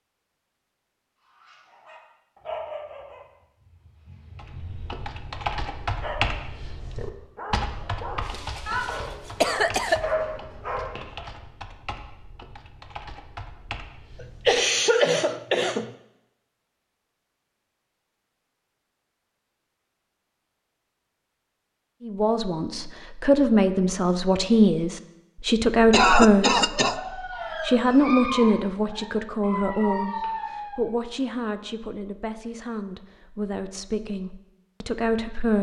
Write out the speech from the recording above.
He was once, could have made themselves what he is. She took out a purse. She had not much in it of what she could call her own, but what she had she put into Bessie's hand without speaking. She took out her purse.